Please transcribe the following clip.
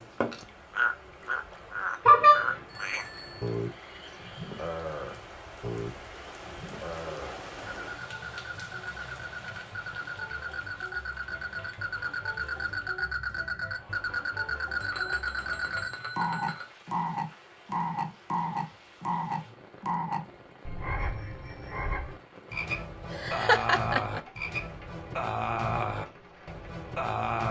(no speech)